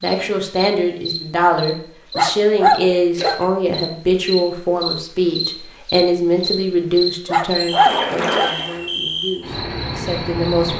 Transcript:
The actual standard is the dollar. The shilling is only a habitual form of speech and is mentally reduced to terms of when in use, except in the most